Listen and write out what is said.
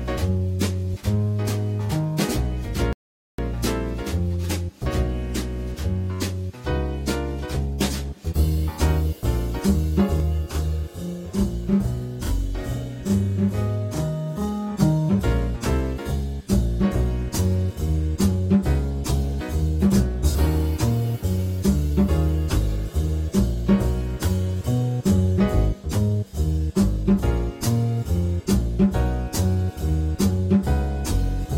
(no speech)